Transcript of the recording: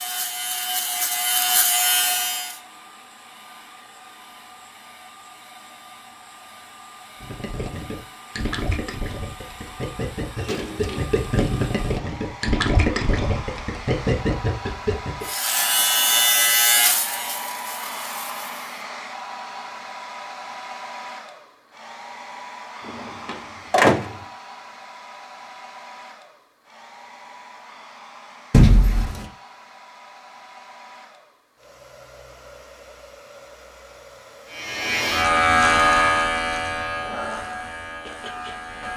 (no speech)